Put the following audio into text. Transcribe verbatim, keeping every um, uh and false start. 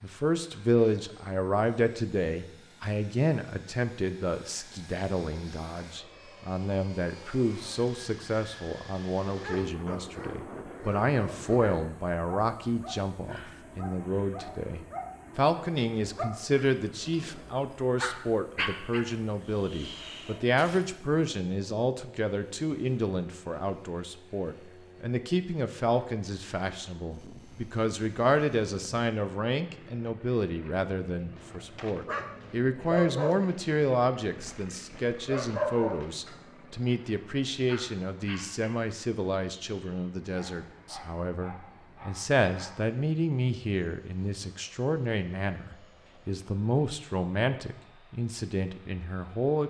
The first village I arrived at today, I again attempted the skedaddling dodge on them that proved so successful on one occasion yesterday. But I am foiled by a rocky jump-off in the road today. Falconing is considered the chief outdoor sport of the Persian nobility, but the average Persian is altogether too indolent for outdoor sport, and the keeping of falcons is fashionable, because regarded as a sign of rank and nobility rather than for sport. It requires more material objects than sketches and photos to meet the appreciation of these semi-civilized children of the desert, however, and says that meeting me here in this extraordinary manner is the most romantic incident in her whole